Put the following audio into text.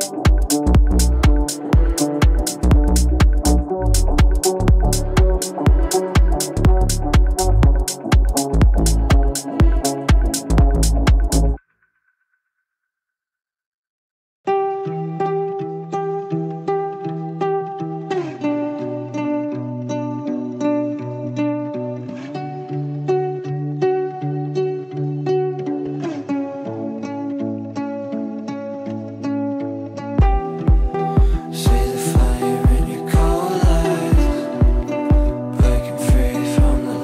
(no speech)